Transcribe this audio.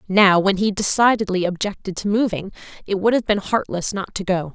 Now, when he decidedly objected to moving, it would have been heartless not to go.